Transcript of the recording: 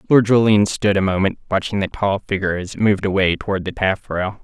Lord Julian stood a moment, watching the tall figure as it moved away toward the taffrail.